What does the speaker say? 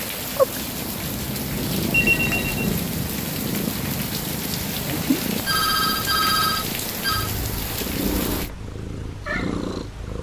(no speech)